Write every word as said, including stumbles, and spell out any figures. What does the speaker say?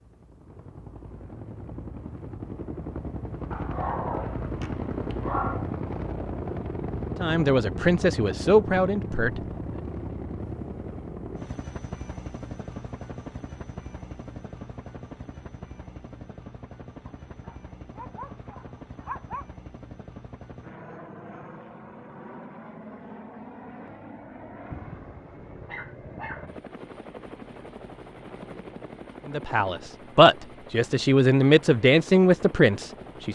Time there was a princess who was so proud and pert. In the palace. But just as she was in the midst of dancing with the prince, she